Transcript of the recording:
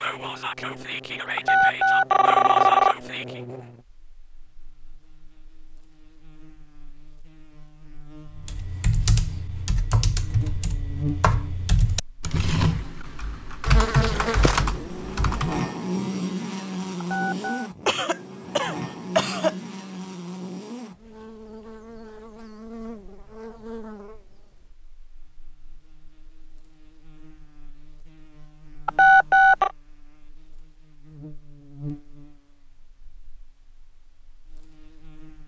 Where was our code leaking? Rated page up. Where was our code leaking?